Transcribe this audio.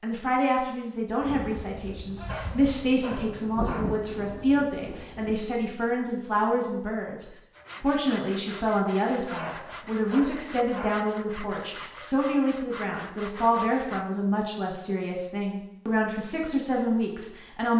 And the Friday afternoons they don't have recitations. Miss Stacy takes them all to the woods for a field day, and they study ferns and flowers and birds. Fortunately, she fell on the other side, where the roof extended down over the porch, so nearly to the ground that a fall therefrom was a much less serious thing. Around for 6 or 7 weeks, and on